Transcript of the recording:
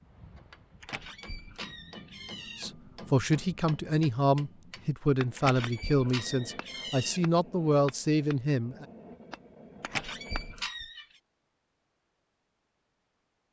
For should he come to any harm, it would infallibly kill me, since I see not the world save in him.